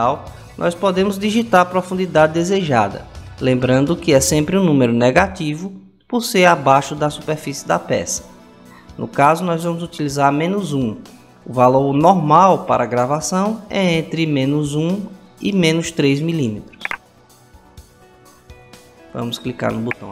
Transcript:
nós podemos digitar a profundidade desejada, lembrando que é sempre um número negativo por ser abaixo da superfície da peça. No caso, nós vamos utilizar -1. O valor normal para a gravação é entre -1 e -3 mm. Vamos clicar no botão